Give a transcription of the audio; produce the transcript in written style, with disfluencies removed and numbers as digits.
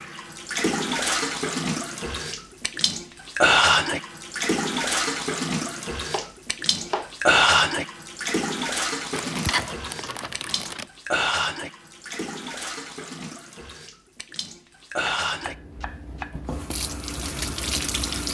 (no speech)